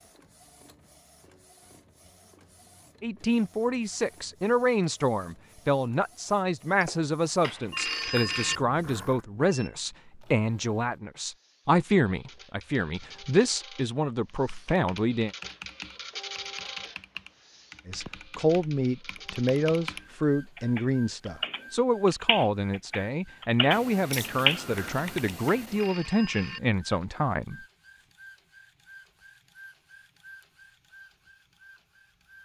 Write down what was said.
1846, in a rainstorm, fell nut-sized masses of a substance that is described as both resinous and gelatinous. I fear me, this is one of the profoundly dangerous. Cold meat, tomatoes, fruit, and green stuff. So it was called in its day, and now we have an occurrence that attracted a great deal of attention in its own time.